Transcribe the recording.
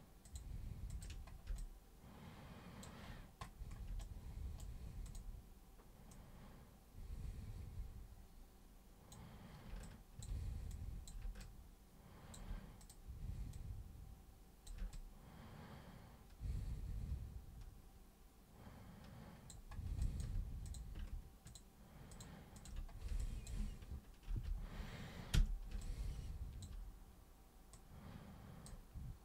(no speech)